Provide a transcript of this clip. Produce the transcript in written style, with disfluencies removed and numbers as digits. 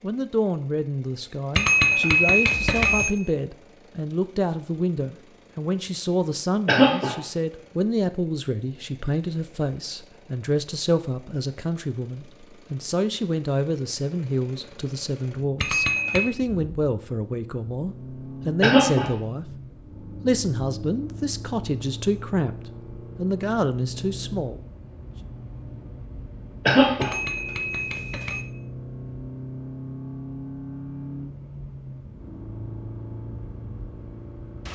When the dawn reddened the sky, she raised herself up in bed and looked out of the window, and when she saw the sun rise, she said. When the apple was ready, she painted her face and dressed herself up as a countrywoman, and so she went over the 7 hills to the 7 dwarfs. Everything went well for a week or more, and then said the wife, "Listen, husband, this cottage is too cramped, and the garden is too small.